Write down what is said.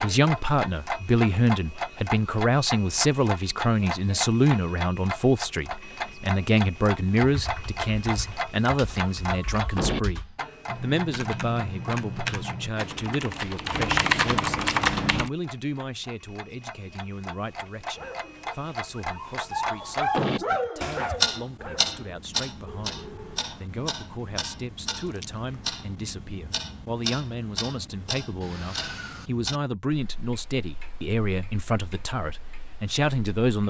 His young partner, Billy Herndon, had been carousing with several of his cronies in a saloon around on 4th Street, and the gang had broken mirrors, decanters, and other things in their drunken spree. The members of the bar here grumble because you charge too little for your professional services, and I'm willing to do my share toward educating you in the right direction. Father saw him cross the street so fast that the tails of his long coat stood out straight behind, then go up the courthouse steps 2 at a time and disappear. While the young man was honest and capable enough, he was neither brilliant nor steady. The area in front of the turret, and shouting to those on the